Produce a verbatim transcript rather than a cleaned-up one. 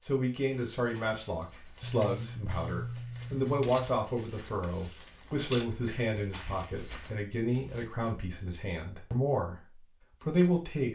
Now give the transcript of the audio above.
So we gained a sorry matchlock, slugs, and powder, and the boy walked off over the furrow, whistling with his hand in his pocket, and a guinea and a crown piece in his hand. More, for they will take